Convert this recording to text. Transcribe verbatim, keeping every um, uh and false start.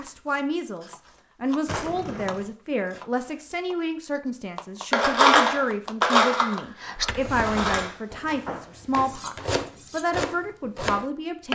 asked why measles, and was told that there was a fear lest extenuating circumstances should prevent a jury from convicting me if I were indicted for typhus or smallpox, but that a verdict would probably be obtained